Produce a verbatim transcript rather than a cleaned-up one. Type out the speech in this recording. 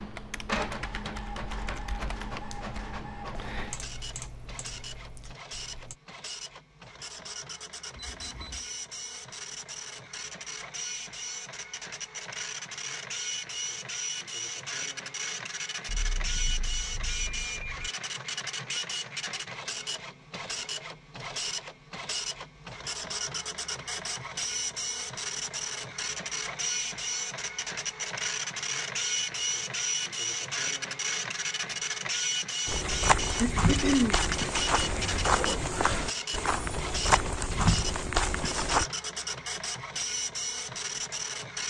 (no speech)